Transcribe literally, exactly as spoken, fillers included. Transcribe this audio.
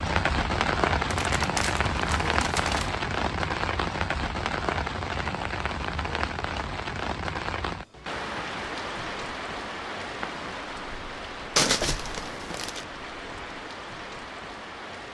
(no speech)